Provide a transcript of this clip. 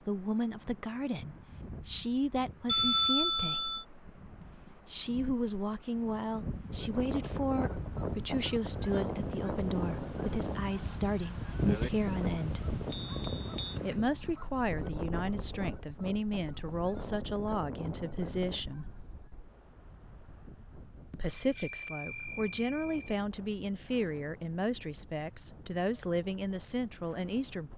the woman of the garden, she that was enceinte, she who was walking while she waited for... Petruchio stood at the open door, with his eyes starting and his hair on end. It must require the united strength of many men to roll such a log into position. The Pacific slope were generally found to be inferior in most respects to those living in the central and eastern